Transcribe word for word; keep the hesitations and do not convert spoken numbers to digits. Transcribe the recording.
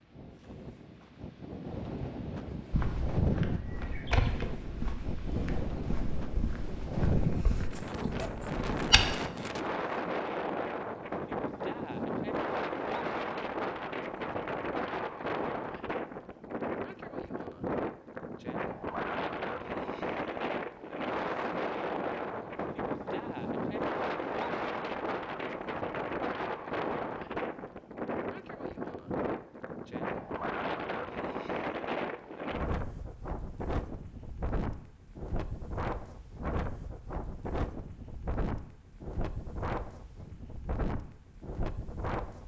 (no speech)